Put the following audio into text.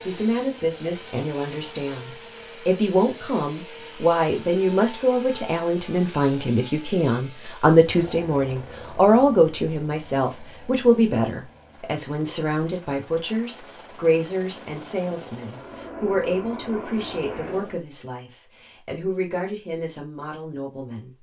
He's a man of business, and you'll understand. If he won't come, why, then you must go over to Allington and find him, if you can, on the Tuesday morning, or I'll go to him myself, which will be better, as when surrounded by butchers, graziers, and salesmen, who were able to appreciate the work of his life, and who regarded him as a model nobleman.